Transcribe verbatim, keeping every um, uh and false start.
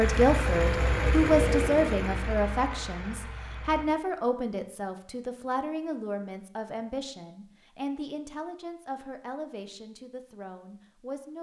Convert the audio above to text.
Lord Guilford, who was deserving of her affections, had never opened itself to the flattering allurements of ambition, and the intelligence of her elevation to the throne was no